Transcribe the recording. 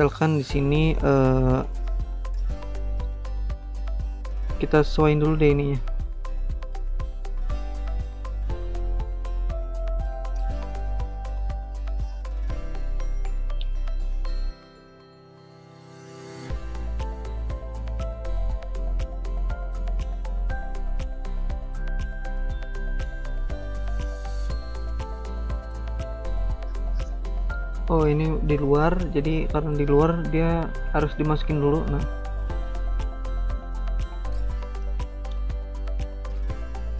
Misalkan di sini kita sesuaiin dulu deh ininya. Oh, ini di luar, jadi karena di luar dia harus dimasukin dulu. Nah,